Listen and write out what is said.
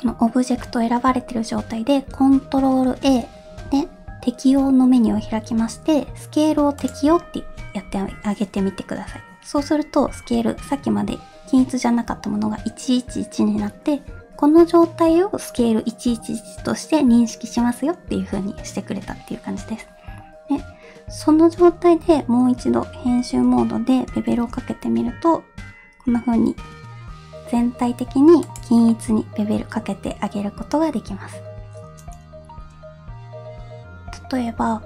このオブジェクト選ばれている状態でコントロール A で適用のメニューを開きまして、スケールを適用ってやってあげてみてください。そうするとスケール、さっきまで均一じゃなかったものが111になって、この状態をスケール111として認識しますよっていう風にしてくれたっていう感じです。で、その状態でもう一度編集モードでベベルをかけてみると、こんな風に全体的に均一にベベルかけてあげることができます。例えば